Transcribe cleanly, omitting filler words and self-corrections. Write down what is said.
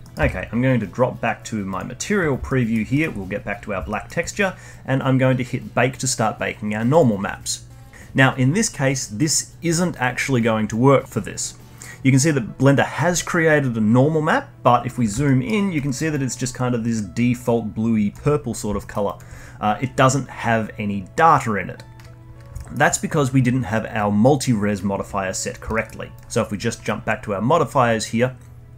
Okay, I'm going to drop back to my material preview here. We'll get back to our black texture, and I'm going to hit bake to start baking our normal maps. Now, in this case, this isn't actually going to work for this. You can see that Blender has created a normal map, but if we zoom in, you can see that it's just kind of this default bluey purple sort of color. It doesn't have any data in it. That's because we didn't have our multi-res modifier set correctly. So if we just jump back to our modifiers here,